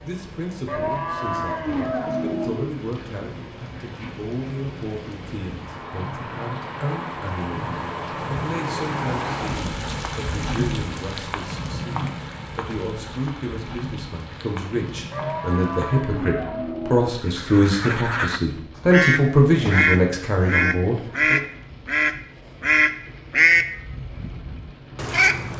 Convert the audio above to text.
This principle, says Akbar, has been thoroughly worked out in practically all the important fields, both art and animal. It may sometimes seem that the brilliant rascal succeeds, that the unscrupulous businessman becomes rich, and that the hypocrite prospers through his hypocrisy. Plentiful provisions were next carried on board.